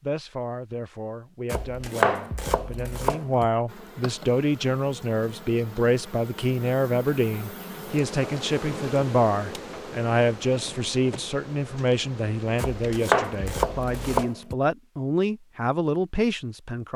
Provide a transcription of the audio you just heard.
Thus far, therefore, we have done well. But in the meanwhile, this doughty general's nerves being braced by the keen air of Aberdeen, he has taken shipping for Dunbar, and I have just received certain information that he landed there yesterday. Replied Gideon Spilett. Only have a little patience, Pencroff.